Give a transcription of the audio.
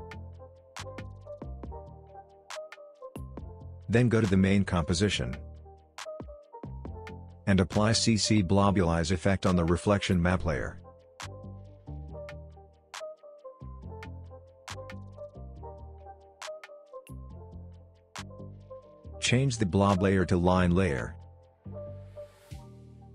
Then go to the main composition and apply CC Blobulize effect on the reflection map layer. Change the blob layer to line layer.